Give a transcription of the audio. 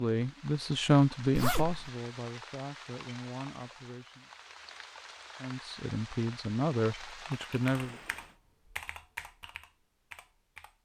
This is shown to be impossible by the fact that when one operation hence it impedes another, which could never